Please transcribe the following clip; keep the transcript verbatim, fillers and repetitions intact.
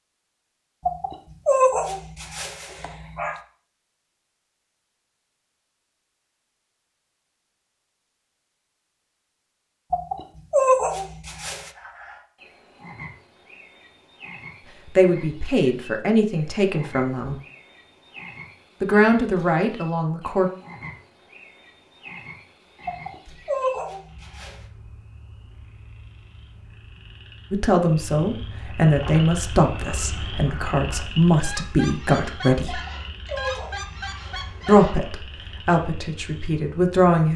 They would be paid for anything taken from them. The ground to the right along the court. We tell them so, and that they must stop this, and the carts must be got ready. Drop it, Alpatich repeated, withdrawing his